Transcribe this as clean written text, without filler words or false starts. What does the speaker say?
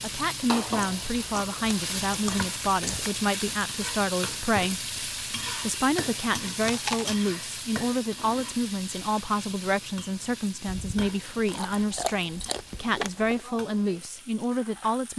A cat can look round pretty far behind it without moving its body, which might be apt to startle its prey. The spine of the cat is very full and loose, in order that all its movements in all possible directions and circumstances may be free and unrestrained. The cat is very full and loose, in order that all its